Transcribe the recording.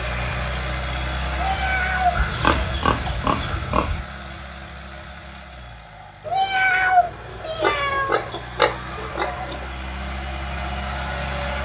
(no speech)